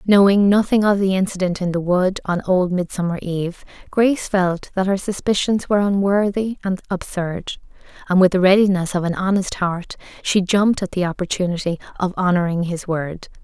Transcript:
Knowing nothing of the incident in the wood on Old Midsummer Eve, Grace felt that her suspicions were unworthy and absurd, and with the readiness of an honest heart, she jumped at the opportunity of honouring his word.